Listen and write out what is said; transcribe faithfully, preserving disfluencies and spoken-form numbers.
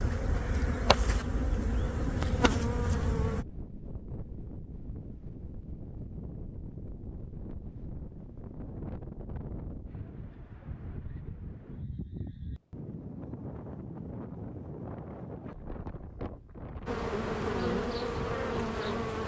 (no speech)